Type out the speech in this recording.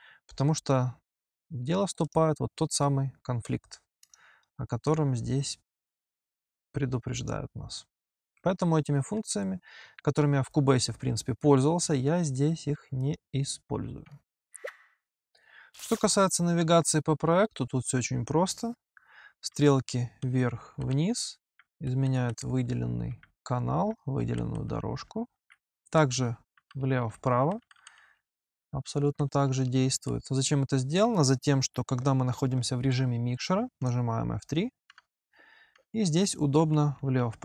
Потому что в дело вступает вот тот самый конфликт, о котором здесь предупреждают нас. Поэтому этими функциями, которыми я в Cubase, в принципе, пользовался, я здесь их не использую. Что касается навигации по проекту, тут все очень просто. Стрелки вверх-вниз изменяют выделенный канал, выделенную дорожку. Также влево-вправо абсолютно так же действует. Зачем это сделано? Затем, что когда мы находимся в режиме микшера, нажимаем F3, и здесь удобно влево-вправо